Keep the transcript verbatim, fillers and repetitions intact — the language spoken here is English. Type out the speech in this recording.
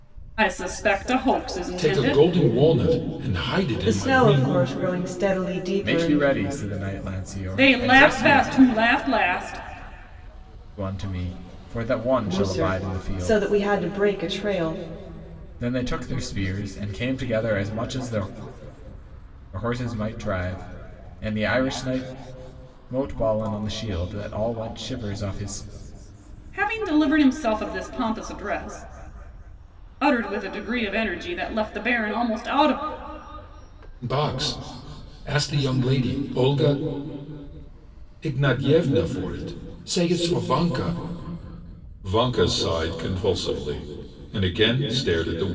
I suspect a hoax is intended. Take a golden walnut and hide it in my The snow, of course, growing steadily deeper. Make you ready, said the knight Lanceor. They laugh fast who laugh last. One to me, for that one shall abide in the field. So that we had to break a trail. Then they took their spears, and came together as much as their horses might drive, and the Irish knight mote Balin on the shield, that all went shivers off his... Having delivered himself of this pompous address, uttered with a degree of energy that left the Baron almost out of... Box, ask the young lady, Olga Ignatyevna, for it. Say it's for Vanka. Vanka sighed convulsively, and again stared at the